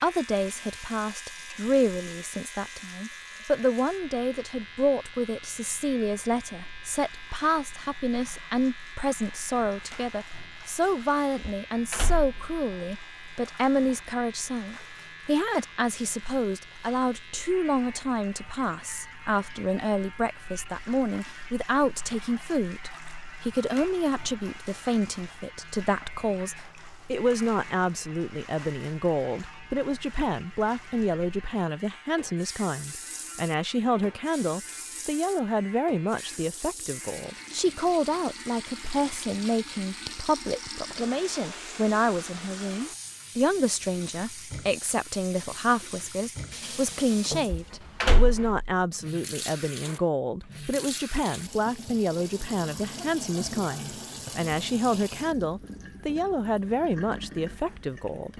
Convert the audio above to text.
Other days had passed drearily since that time, but the one day that had brought with it Cecilia's letter set past happiness and present sorrow together so violently and so cruelly that Emily's courage sank. He had, as he supposed, allowed too long a time to pass after an early breakfast that morning without taking food. He could only attribute the fainting fit to that cause. It was not absolutely ebony and gold, but it was Japan, black and yellow Japan of the handsomest kind, and as she held her candle, the yellow had very much the effect of gold. She called out like a person making public proclamation when I was in her room. The younger stranger, excepting little Half-Whiskers, was clean-shaved. It was not absolutely ebony and gold, but it was Japan, black and yellow Japan of the handsomest kind, and as she held her candle, the yellow had very much the effect of gold.